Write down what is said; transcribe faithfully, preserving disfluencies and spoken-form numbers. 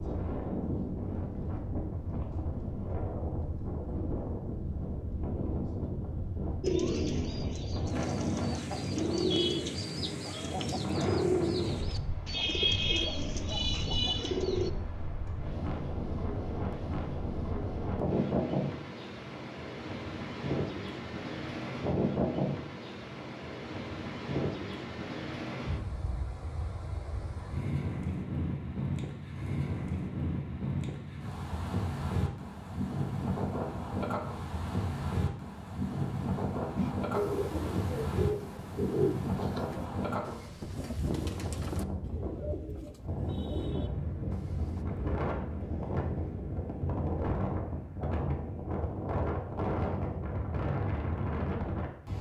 (no speech)